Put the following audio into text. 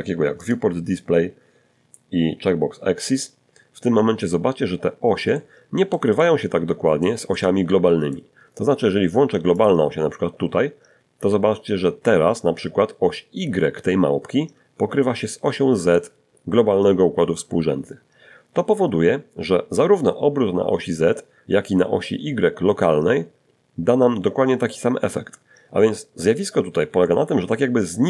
takiego jak Viewport Display i Checkbox Axis, w tym momencie zobaczcie, że te osie nie pokrywają się tak dokładnie z osiami globalnymi. To znaczy, jeżeli włączę globalną osię na przykład tutaj, to zobaczcie, że teraz na przykład oś Y tej małpki pokrywa się z osią Z globalnego układu współrzędnych. To powoduje, że zarówno obrót na osi Z, jak i na osi Y lokalnej da nam dokładnie taki sam efekt. A więc zjawisko tutaj polega na tym, że tak jakby znika